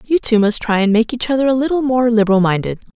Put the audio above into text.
You two must try and make each other a little more liberal-minded.